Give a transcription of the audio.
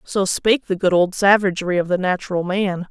So spake the good old savagery of the natural man.